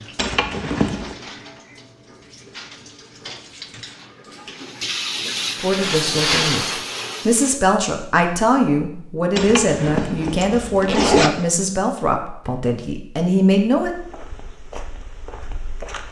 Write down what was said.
What did this look like? Mrs. Belthrop, I tell you what it is, Edna. You can't afford to stop Mrs. Belthrop, répondait-il. And he made no